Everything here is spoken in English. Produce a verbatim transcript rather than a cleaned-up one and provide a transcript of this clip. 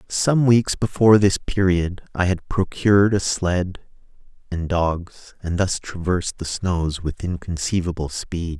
Some weeks before this period, I had procured a sled and dogs, and thus traversed the snows with inconceivable speed.